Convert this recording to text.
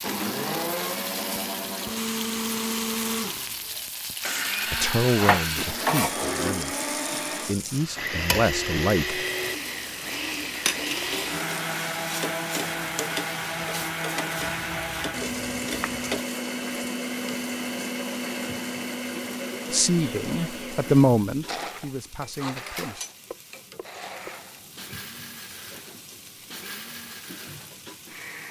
Eternal realm with heat and wind. In east and west alike. Seething at the moment he was passing the priest.